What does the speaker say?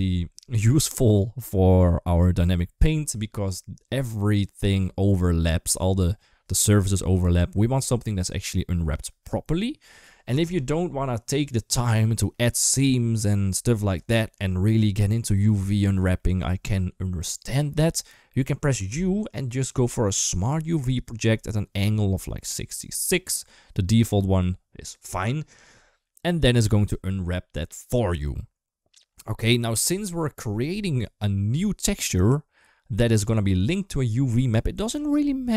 useful for our dynamic paint because everything overlaps, all the surfaces overlap. We want something that's actually unwrapped properly. And if you don't want to take the time to add seams and stuff like that and really get into UV unwrapping, I can understand that. You can press U and just go for a smart UV project at an angle of like 66. The default one is fine. And then it's going to unwrap that for you. Okay, now since we're creating a new texture that is going to be linked to a UV map, it doesn't really matter